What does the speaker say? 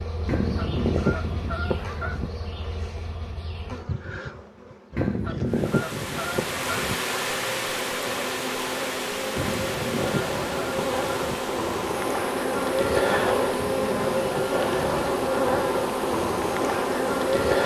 (no speech)